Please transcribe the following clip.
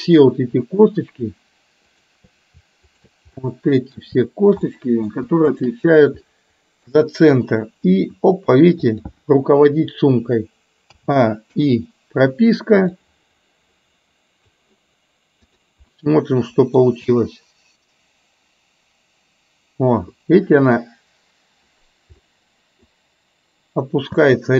все вот эти косточки, вот эти все косточки, которые отвечают за центр. И, опа, видите, руководить сумкой. И прописка. Смотрим, что получилось. О, видите, она опускается